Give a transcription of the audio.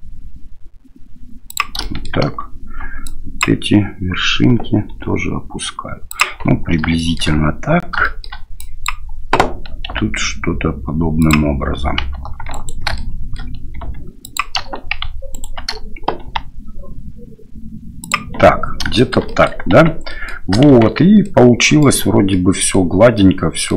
Так, вот эти вершинки тоже опускаю. Ну, приблизительно так. Тут что-то подобным образом. Так, где-то так, да? Вот, и получилось вроде бы все гладенько, все